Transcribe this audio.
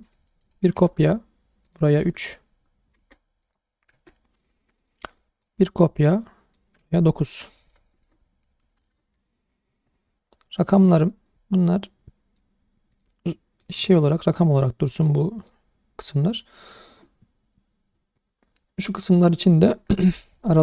Bir kopya. Buraya 3. Bir kopya. Buraya 9. Rakamlarım bunlar rakam olarak dursun bu kısımlar. Şu kısımlar için de